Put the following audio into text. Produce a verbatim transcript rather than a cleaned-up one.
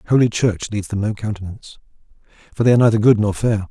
Holy Church leads them no countenance, for they are neither good nor fair.